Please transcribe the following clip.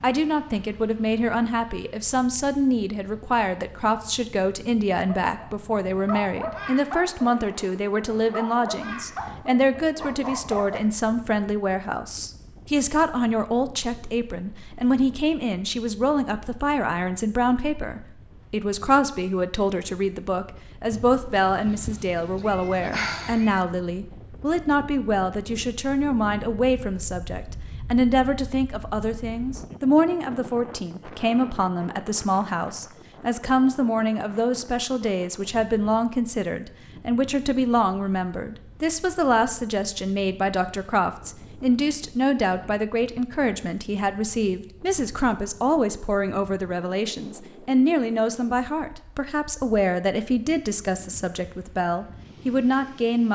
I do not think it would have made her unhappy if some sudden need had required that Crofts should go to India and back before they were married. In the first month or two they were to live in lodgings, and their goods were to be stored in some friendly warehouse. "He has got on your old checked apron, and when he came in she was rolling up the fire irons in brown paper." It was Crosbie who had told her to read the book, as both Belle and Mrs. Dale were well aware. "And now, Lily, will it not be well that you should turn your mind away from the subject, and endeavour to think of other things?" The morning of the 14th came upon them at the Small House, as comes the morning of those special days which have been long considered, and which are to be long remembered. This was the last suggestion made by Dr. Crofts, induced no doubt by the great encouragement he had received. "Mrs. Crump is always poring over the Revelations, and nearly knows them by heart." Perhaps aware that if he did discuss the subject with Belle, he would not gain